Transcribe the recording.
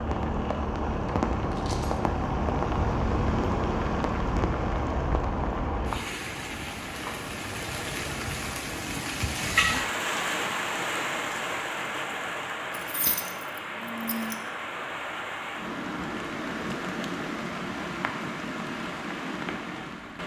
(no speech)